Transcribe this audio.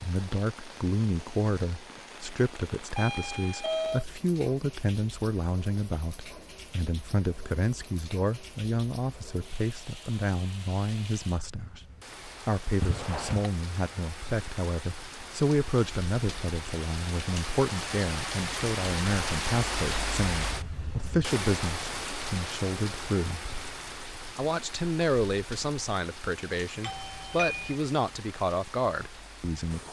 In the dark, gloomy corridor, stripped of its tapestries, a few old attendants were lounging about, and in front of Kerensky's door, a young officer paced up and down, gnawing his mustache. Our papers from Smolny had no effect, however, so we approached another part of the line with an important air and showed our American passports, saying, "Official business," and shouldered through. I watched him narrowly for some sign of perturbation, but he was not to be caught off guard. Losing the